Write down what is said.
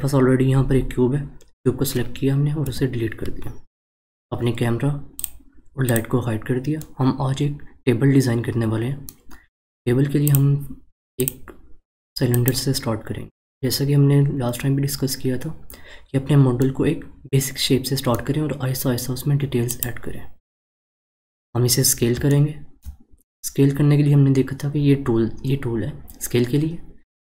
बस ऑलरेडी यहाँ पर एक क्यूब है, क्यूब को सिलेक्ट किया हमने और उसे डिलीट कर दिया। अपने कैमरा और लाइट को हाइड कर दिया। हम आज एक टेबल डिज़ाइन करने वाले हैं। टेबल के लिए हम एक सिलेंडर से स्टार्ट करेंगे। जैसा कि हमने लास्ट टाइम भी डिस्कस किया था कि अपने मॉडल को एक बेसिक शेप से स्टार्ट करें और आहिस्ता आहिस्ता उसमें डिटेल्स ऐड करें। हम इसे स्केल करेंगे। स्केल करने के लिए हमने देखा था कि ये टूल है स्केल के लिए।